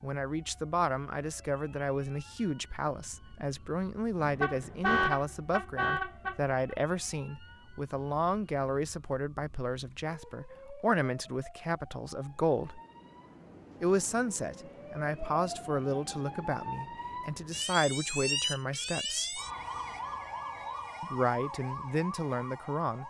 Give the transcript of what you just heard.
When I reached the bottom, I discovered that I was in a huge palace, as brilliantly lighted as any palace above ground that I had ever seen, with a long gallery supported by pillars of jasper, ornamented with capitals of gold. It was sunset, and I paused for a little to look about me, and to decide which way to turn my steps. Right, and then to learn the Quran,